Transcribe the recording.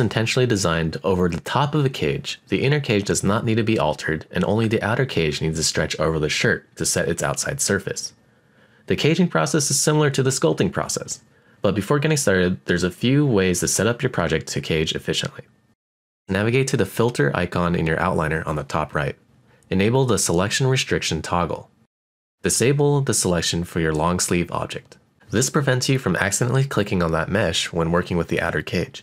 intentionally designed over the top of a cage, the inner cage does not need to be altered, and only the outer cage needs to stretch over the shirt to set its outside surface. The caging process is similar to the sculpting process, but before getting started, there's a few ways to set up your project to cage efficiently. Navigate to the filter icon in your outliner on the top right. Enable the selection restriction toggle. Disable the selection for your long sleeve object. This prevents you from accidentally clicking on that mesh when working with the outer cage.